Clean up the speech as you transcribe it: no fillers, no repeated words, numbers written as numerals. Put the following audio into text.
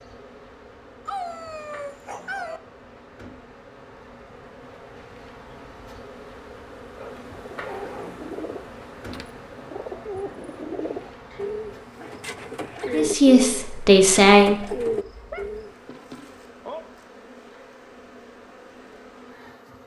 Yes, they say.